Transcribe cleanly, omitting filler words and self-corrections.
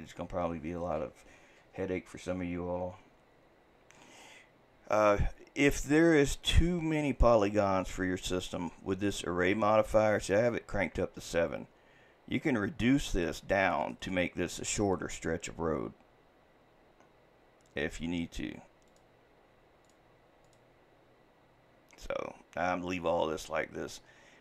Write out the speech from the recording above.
It's going to probably be a lot of headache for some of you all. If there is too many polygons for your system with this array modifier, see, I have it cranked up to 7. You can reduce this down to make this a shorter stretch of road if you need to. So I'm leave all this like this.